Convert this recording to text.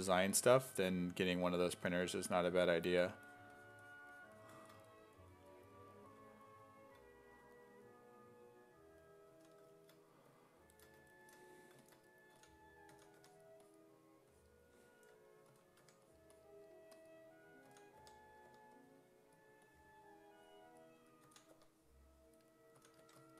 design stuff, then getting one of those printers is not a bad idea.